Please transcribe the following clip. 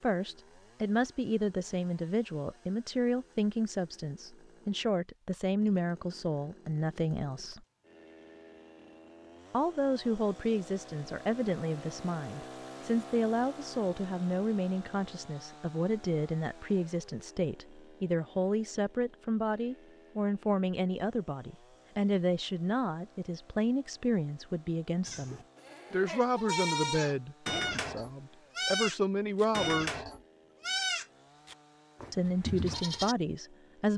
First, it must be either the same individual, immaterial, thinking substance, in short, the same numerical soul, and nothing else. All those who hold pre-existence are evidently of this mind, since they allow the soul to have no remaining consciousness of what it did in that pre-existent state, either wholly separate from body, or informing any other body. And if they should not, it is plain experience would be against them. "There's robbers under the bed," he sobbed. "Ever so many robbers." And in two distinct bodies, as